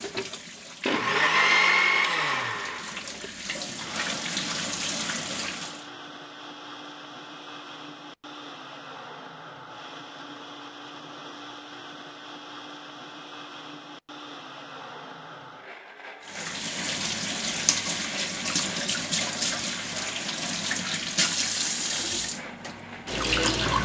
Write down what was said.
(no speech)